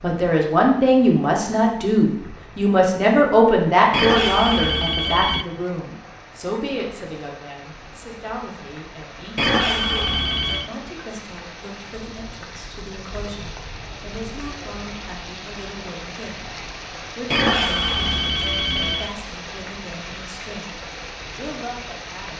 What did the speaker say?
But there is one thing you must not do. You must never open that door yonder at the back of the room." "So be it," said the young man. "Sit down with me, and eat and drink." So Monte Cristo looked for the entrance to the enclosure, and was not long after a little way within. Good Dante entered, and fastened with a ring and string. "Ill luck but had it!"